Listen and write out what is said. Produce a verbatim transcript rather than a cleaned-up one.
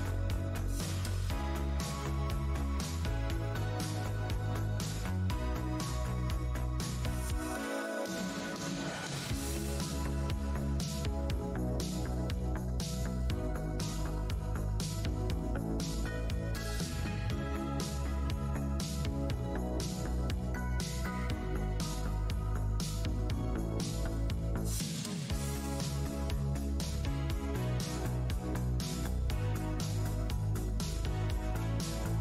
(no speech)